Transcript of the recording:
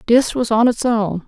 This was on its own